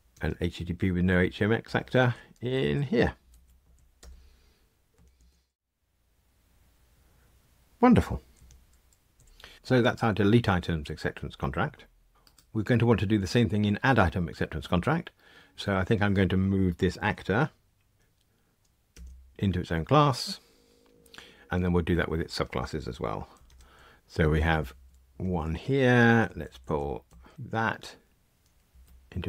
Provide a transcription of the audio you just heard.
and HTTP with no HTMX sector in here. Wonderful. So that's our delete items acceptance contract. We're going to want to do the same thing in add item acceptance contract. So I think I'm going to move this actor into its own class, and then we'll do that with its subclasses as well. So we have one here. Let's pull that